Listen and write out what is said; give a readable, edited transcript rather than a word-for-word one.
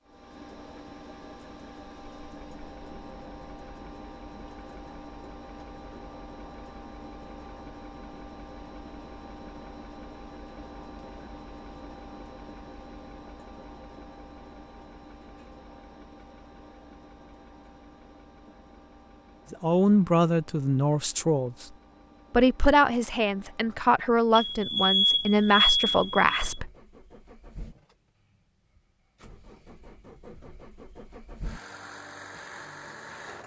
His own brother to the Norse trolls. But he put out his hands and caught her reluctant ones in a masterful grasp.